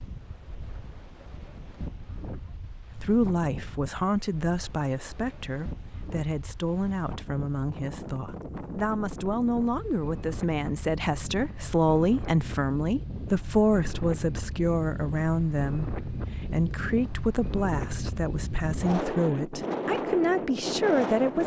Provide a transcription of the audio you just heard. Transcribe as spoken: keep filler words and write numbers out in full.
through life was haunted thus by a spectre that had stolen out from among his thoughts. "Thou must dwell no longer with this man," said Hester, slowly and firmly. The forest was obscure around them, and creaked with a blast that was passing through it. "I could not be sure that it was